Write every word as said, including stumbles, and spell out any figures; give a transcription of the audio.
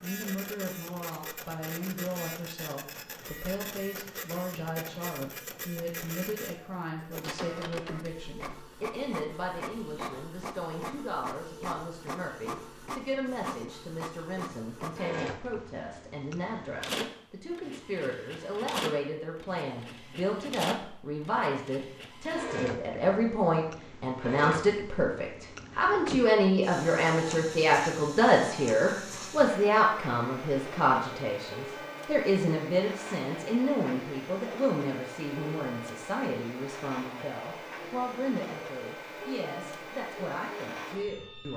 In the murder of Marat by a young girl like herself, the pale-faced, large-eyed Charlotte, who had committed a crime for the sake of her conviction. It ended by the Englishman bestowing two dollars upon Mister Murphy to get a message to Mister Remsen containing a protest and an address. The two conspirators elaborated their plan, built it up, revised it, tested it at every point, and pronounced it perfect. Haven't you any of your amateur theatrical duds here? Was the outcome of his cogitations. There isn't a bit of sense in knowing people that we'll never see when we're in society, responded Belle, while Brenda echoed, yes, that's what I think too.